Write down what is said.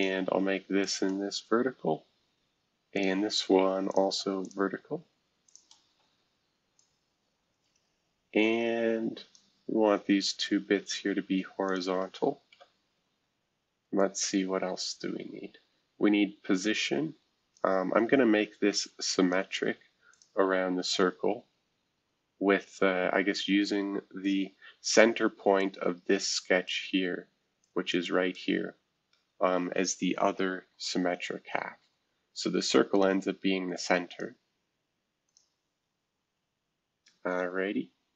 And I'll make this and this vertical, and this one also vertical. And we want these 2 bits here to be horizontal. Let's see, what else do we need? We need position. I'm going to make this symmetric around the circle with, I guess, using the center point of this sketch here, which is right here, as the other symmetric half. So the circle ends up being the center. Alrighty.